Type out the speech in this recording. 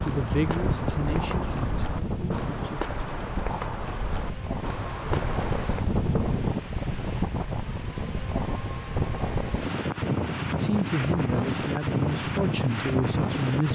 with a vigorous, tenacious vitality which is it seemed to him that if he had the misfortune to live such a miserable